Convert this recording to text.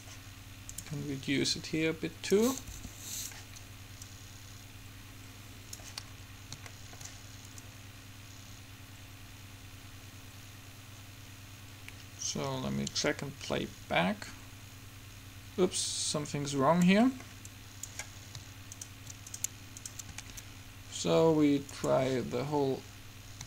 Can reduce it here a bit too. So let me check and play back. Oops, something's wrong here. So we try the whole